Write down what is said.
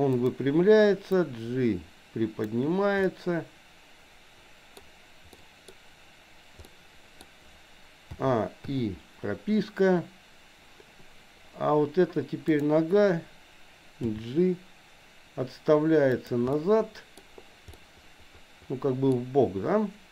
Он выпрямляется, G приподнимается. И прописка. А вот это теперь нога G отставляется назад. Ну, как бы в бок, да?